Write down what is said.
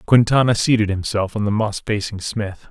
Quintana seated himself on the moss facing Smith.